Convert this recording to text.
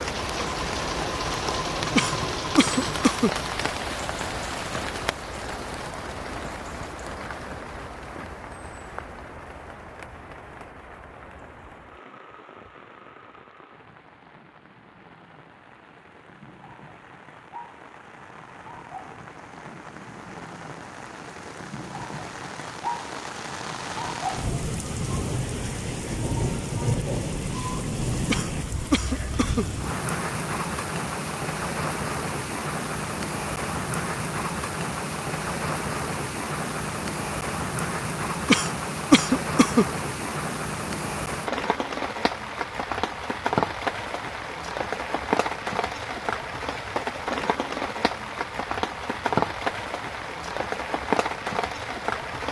(no speech)